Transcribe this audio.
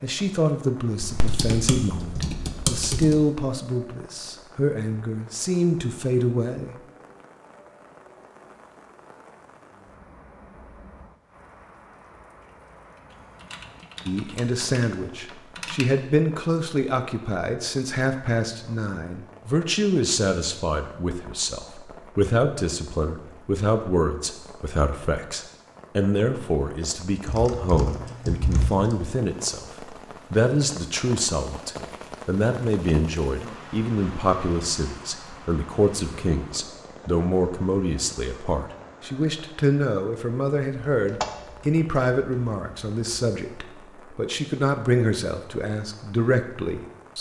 As she thought of the bliss of the fancied moment, the still possible bliss, her anger seemed to fade away. Tea and a sandwich. She had been closely occupied since 9:30. Virtue is satisfied with herself, without discipline, without words, without effects, and therefore is to be called home and confined within itself. That is the true solitude, and that may be enjoyed even in populous cities and the courts of kings, though more commodiously apart. She wished to know if her mother had heard any private remarks on this subject, but she could not bring herself to ask directly.